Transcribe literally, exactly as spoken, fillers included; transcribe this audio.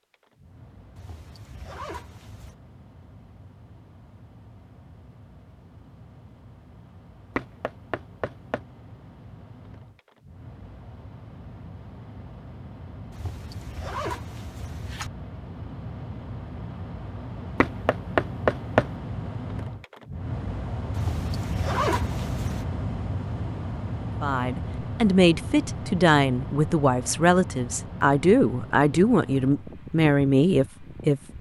And made fit to dine with the wife's relatives. I do. I do want you to marry me if, if